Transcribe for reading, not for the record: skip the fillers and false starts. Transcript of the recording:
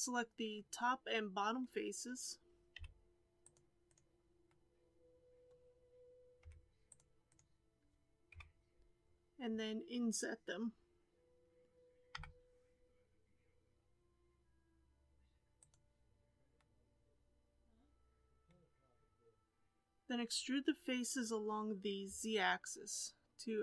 Select the top and bottom faces. And then inset them. Then extrude the faces along the Z-axis to